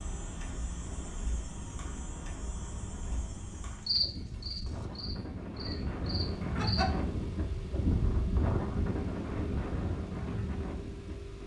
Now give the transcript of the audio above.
(no speech)